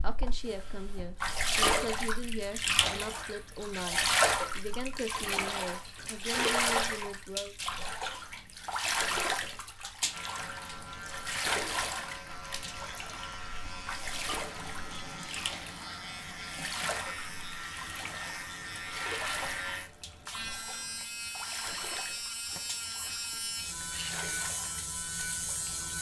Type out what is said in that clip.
How can she have come here? She must have hidden here and not slept all night. He began questioning her. Her grandmother removed well.